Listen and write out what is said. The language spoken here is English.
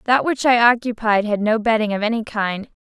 That which I occupied had no bedding of any kind,